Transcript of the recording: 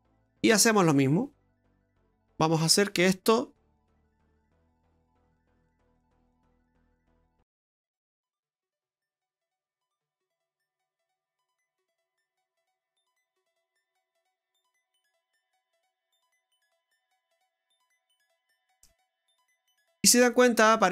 Y hacemos lo mismo. Vamos a hacer que esto y si dan cuenta aparece